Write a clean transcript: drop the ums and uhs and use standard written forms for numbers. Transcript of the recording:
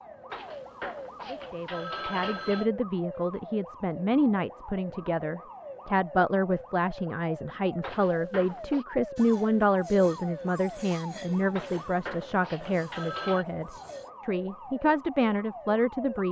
At the stable, Tad exhibited the vehicle that he had spent many nights putting together. Tad Butler, with flashing eyes and heightened color, laid 2 crisp new $1 bills in his mother's hand and nervously brushed a shock of hair from his forehead. He caused a banner to flutter to the breeze